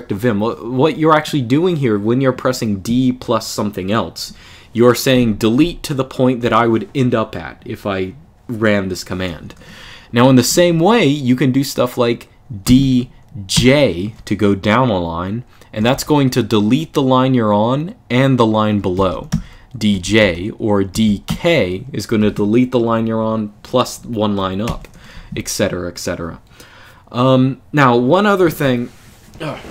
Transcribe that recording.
Vim. What you're actually doing here when you're pressing D plus something else, you're saying delete to the point that I would end up at if I ran this command. Now in the same way, you can do stuff like DJ to go down a line, and that's going to delete the line you're on and the line below. DJ or DK is going to delete the line you're on plus one line up, etc., etc. Now, one other thing.